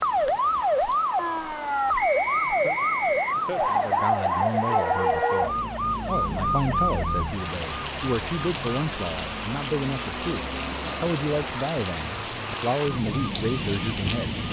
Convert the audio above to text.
God, no more than I heard before. Oh, my fine fellow, says he to Billy, you are too big for Roncevalles, and not big enough for fruit. How would you like to die, then? The flowers and the wheat raise their drooping heads.